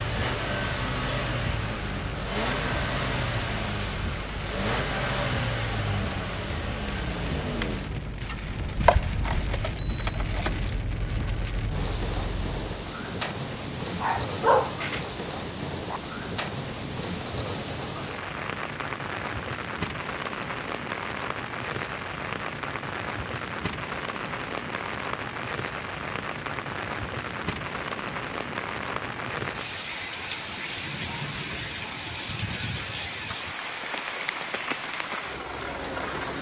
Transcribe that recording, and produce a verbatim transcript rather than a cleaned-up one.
(no speech)